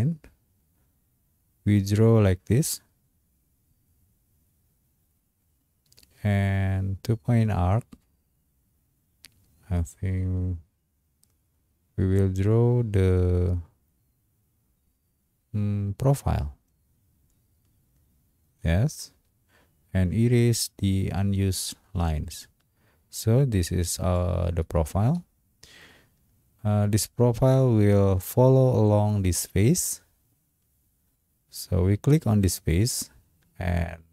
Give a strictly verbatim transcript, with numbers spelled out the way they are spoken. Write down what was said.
we draw like this, and two point arc, I think we will draw the mm, profile. Yes, and erase the unused lines. So this is uh, the profile. Uh, this profile will follow along this face. So we click on this face and